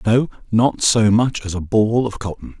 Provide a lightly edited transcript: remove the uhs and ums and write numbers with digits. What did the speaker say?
No, not so much as a ball of cotton.